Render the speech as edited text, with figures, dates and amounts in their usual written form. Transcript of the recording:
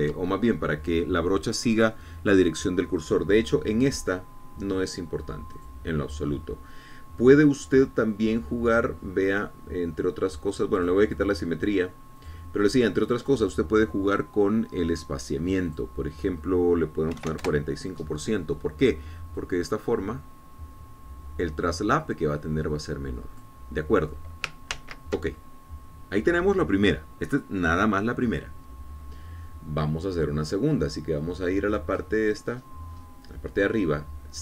o más bien para que la brocha siga la dirección del cursor. De hecho, en esta no es importante en lo absoluto. Puede usted también jugar, vea, entre otras cosas, bueno, le voy a quitar la simetría, pero le decía, entre otras cosas, usted puede jugar con el espaciamiento. Por ejemplo, le podemos poner 45%. ¿Por qué? Porque de esta forma el traslape que va a tener va a ser menor. ¿De acuerdo? Ok. Ahí tenemos la primera. Esta es nada más la primera. Vamos a hacer una segunda, así que vamos a ir a la parte esta, a la parte de arriba,